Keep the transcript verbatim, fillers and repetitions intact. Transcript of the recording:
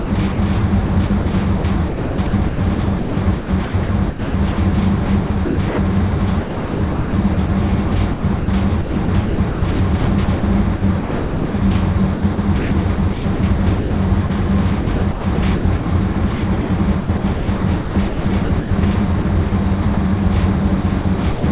(no speech)